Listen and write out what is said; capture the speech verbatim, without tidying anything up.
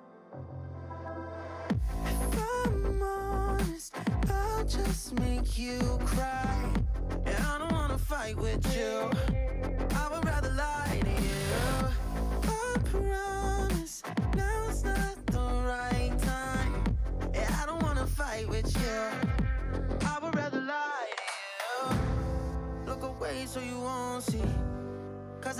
If I'm honest, I'll just make you cry. And I don't wanna fight with you, I would rather lie to you. I promise, now's not the right time. And I don't wanna fight with you, I would rather lie to you. Look away so you won't see, 'cause